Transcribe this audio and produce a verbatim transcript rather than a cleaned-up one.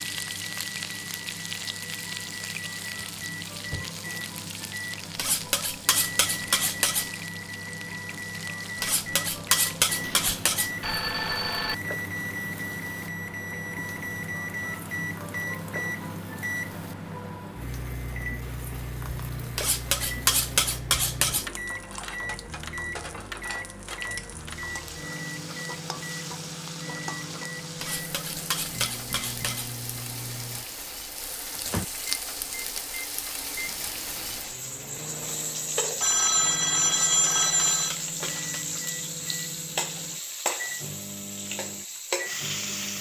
(no speech)